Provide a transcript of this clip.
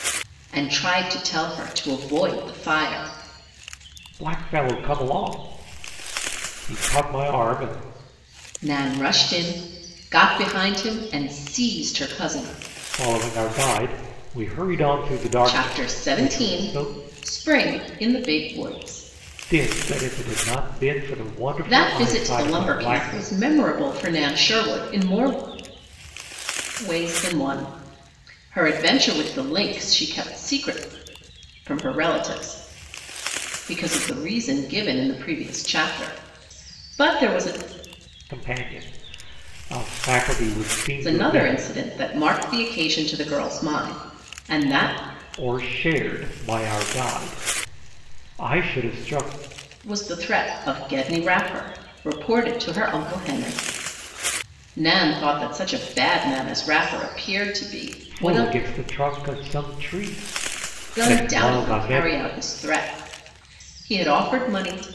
and tried to tell her to avoid the fire. Blackfellow, come along. He caught my arm and... Nan rushed in, got behind him, and seized her cousin. Following our guide, we hurried on through the dark. Chapter 17, Spring in the Big Woods. This, that if it had not been for the wonderful... That visit to the lumber camp was memorable for Nan Sherwood in more ways than one. Her adventure with the lynx she kept secret from her relatives because of the reason given in the previous chapter. But there was a companion. Faculty was seen another incident that marked the occasion to the girl's mind, and that, or shared by our guide, I should have struck, was the threat of Gedney Rapper, reported to her Uncle Henry. Nan thought that such a bad man as Rapper appeared to be would against the trunk of some tree, undoubtedly carry out his threat. He had offered money to